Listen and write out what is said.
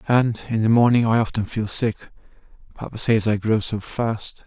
And in the morning I often feel sick. Papa says I grow so fast.